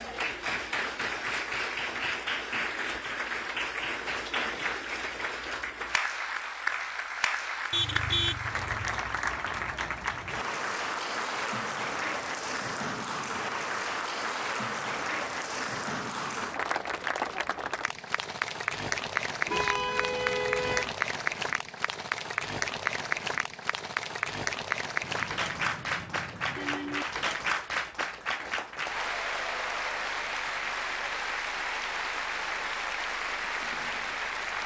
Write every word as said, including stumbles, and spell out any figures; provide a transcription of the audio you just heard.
(no speech)